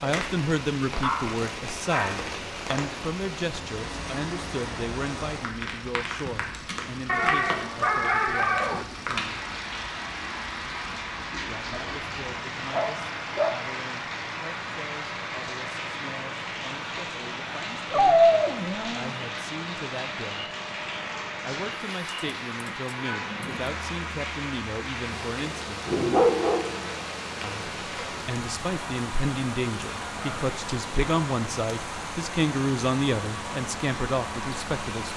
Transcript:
I often heard them repeat the word aside, and from their gestures I understood they were inviting me to go ashore, an invitation I felt obliged to decline. That was filled with novice, gathering, heart cares, obelisks, snares, and especially the finest I had seen to that day. I worked in my stateroom until noon, without seeing Captain Nemo even for an instant. And despite the impending danger, he clutched his pig on one side, his kangaroos on the other, and scampered off with respectable speed.